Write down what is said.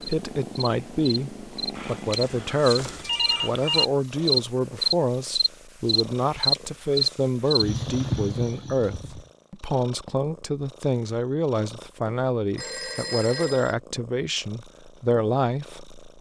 It might be, but whatever terror, whatever ordeals were before us, we would not have to face them buried deep within earth. Pawns clung to the things I realized with finality that whatever their activation, their life,